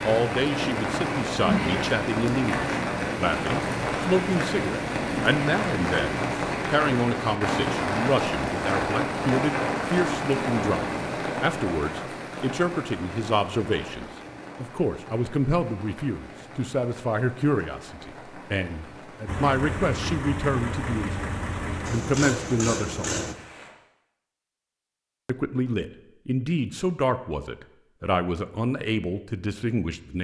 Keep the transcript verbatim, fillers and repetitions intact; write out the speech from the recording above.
All day she would sit beside me chatting in English, laughing, smoking a cigarette, and now and then carrying on a conversation in Russian with our black-bearded, fierce-looking driver, afterwards interpreting his observations. Of course, I was compelled to refuse to satisfy her curiosity, and at my request she returned to the instrument and commenced another song. Adequately lit. Indeed, so dark was it that I was unable to distinguish the name.